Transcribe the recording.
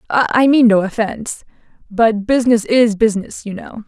I mean no offense, but business is business, you know.